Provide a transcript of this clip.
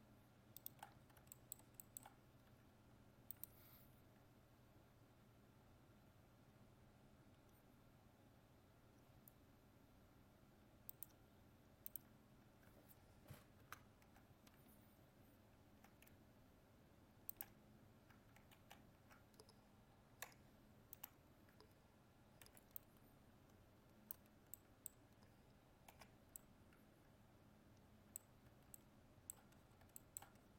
(no speech)